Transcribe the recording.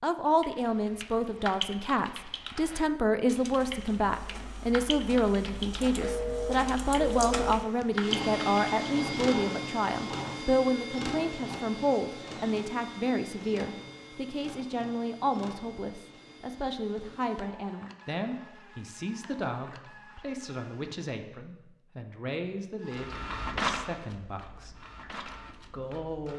Of all the ailments both of dogs and cats, distemper is the worst to combat, and is so virulent and contagious that I have thought it well to offer remedies that are at least worthy of a trial, though when the complaint has firm hold, and the attack very severe, the case is generally almost hopeless, especially with high-bred animals. Then he seized the dog, placed it on the witch's apron, and raised the lid of the second box. Go!